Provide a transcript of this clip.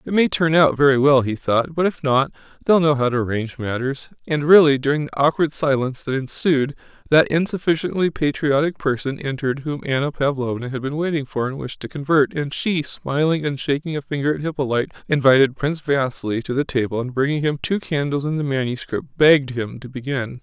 It may turn out very well, he thought, but if not, they'll know how to arrange matters. And really, during the awkward silence that ensued, that insufficiently patriotic person entered whom Anna Pavlovna had been waiting for and wished to convert, and she, smiling and shaking a finger at Hippolyte, invited Prince Vasíli to the table, and bringing him 2 candles and the manuscript, begged him to begin.